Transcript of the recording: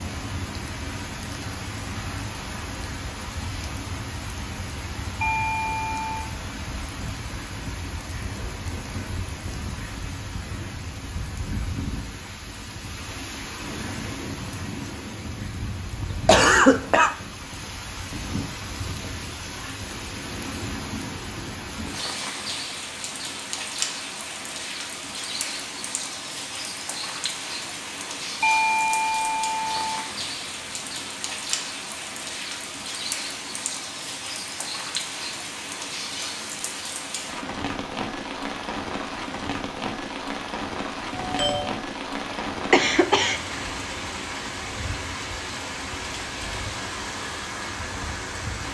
(no speech)